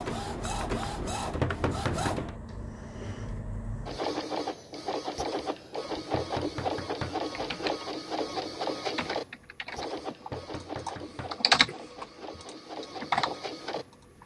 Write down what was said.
(no speech)